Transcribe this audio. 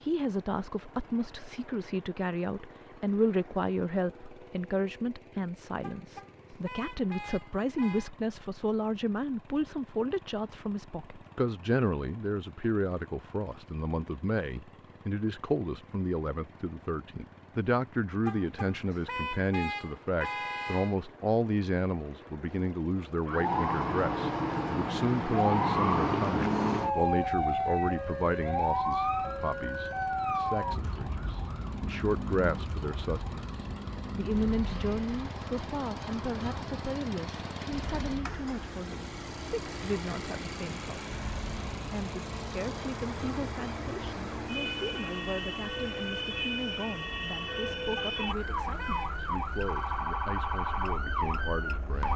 He has a task of utmost secrecy to carry out and will require your help, encouragement and silence. The captain, with surprising briskness for so large a man, pulled some folded charts from his pocket. Because generally there is a periodical frost in the month of May, and it is coldest from the 11th to the 13th. The doctor drew the attention of his companions to the fact that almost all these animals were beginning to lose their white winter dress, and would soon put on summer attire, while nature was already providing mosses, poppies, saxifrages, and short grass for their sustenance. The imminent journey, so far and perhaps so perilous, seemed suddenly too much for him. Fix did not have the same thought, and could scarcely conceive of cancellation. No sooner were the captain and Mr. Freeman gone than Chris spoke up in great excitement. We closed, and the ice once more became hard as granite.